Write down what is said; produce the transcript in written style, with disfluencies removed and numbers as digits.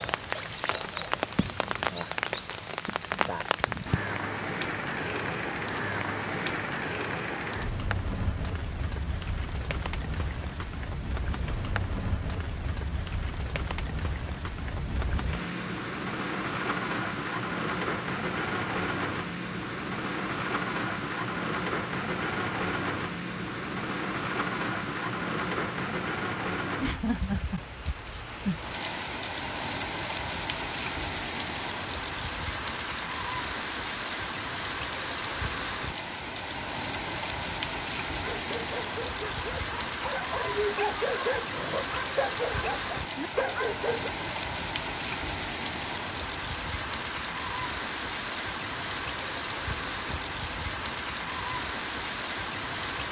Start.